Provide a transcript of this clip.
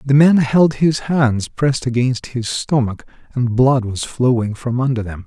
The man held his hands pressed against his stomach, and blood was flowing from under them.